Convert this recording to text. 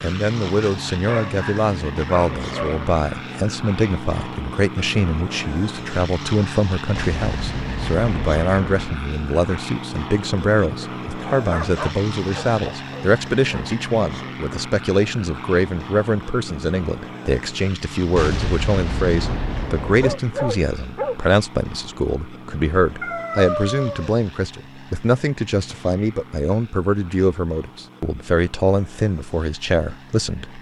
And then the widowed Senora Gavilazo de Valdez rolled by, handsome and dignified, in a great machine in which she used to travel to and from her country house, surrounded by an armed retinue in leather suits and big sombreros, with carbines at the bows of their saddles. Their expeditions, each one, were the speculations of grave and reverend persons in England. They exchanged a few words, of which only the phrase, "the greatest enthusiasm," pronounced by Mrs. Gould, could be heard. I had presumed to blame Crystal, with nothing to justify me but my own perverted view of her motives. Gould, very tall and thin before his chair, listened,